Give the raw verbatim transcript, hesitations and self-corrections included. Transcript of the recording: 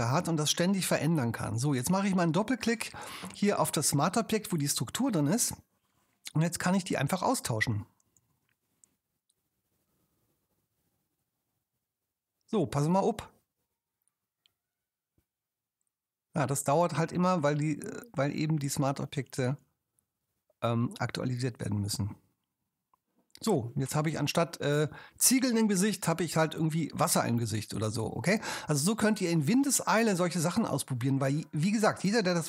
hat und das ständig verändern kann. So, jetzt mache ich mal einen Doppelklick hier auf das Smart-Objekt, wo die Struktur drin ist. Und jetzt kann ich die einfach austauschen. So, passen wir mal auf. Ja, das dauert halt immer, weil, die, weil eben die Smart-Objekte ähm, aktualisiert werden müssen. So, jetzt habe ich anstatt äh, Ziegeln im Gesicht, habe ich halt irgendwie Wasser im Gesicht oder so, okay? Also so könnt ihr in Windeseile solche Sachen ausprobieren, weil, wie gesagt, jeder, der das